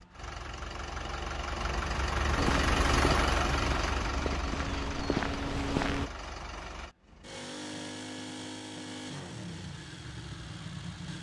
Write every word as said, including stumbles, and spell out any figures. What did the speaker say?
(no speech)